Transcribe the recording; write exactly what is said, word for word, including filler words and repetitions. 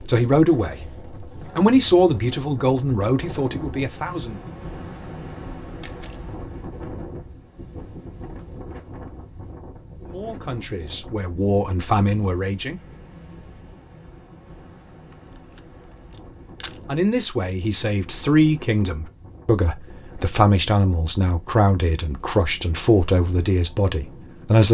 So he rode away, and when he saw the beautiful golden road, he thought it would be a thousand. More countries where war and famine were raging. And in this way he saved three kingdoms. Sugar, the famished animals now crowded and crushed and fought over the deer's body. And as